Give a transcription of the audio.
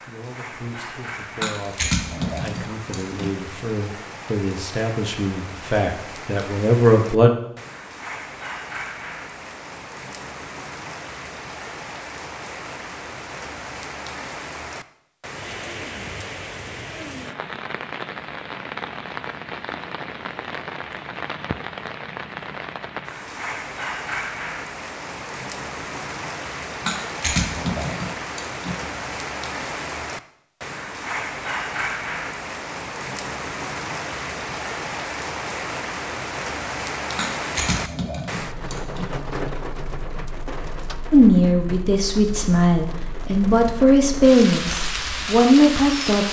Will the preschool prepare office? I confidently refer for the establishment of the fact that whenever a blood Near with a sweet smile, and but for his paleness, one might have thought